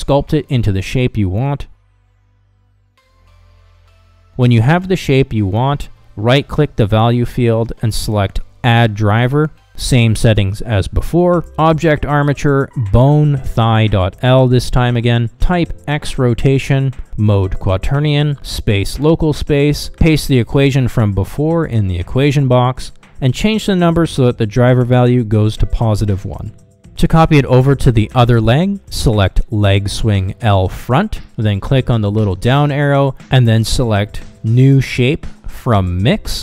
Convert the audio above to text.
sculpt it into the shape you want. When you have the shape you want, right-click the value field and select Add Driver. Same settings as before. Object Armature, bone thigh.l this time again. Type X rotation, mode quaternion, space local space. Paste the equation from before in the equation box, and change the number so that the driver value goes to +1. To copy it over to the other leg, select Leg Swing L Front, then click on the little down arrow, and then select New Shape from Mix.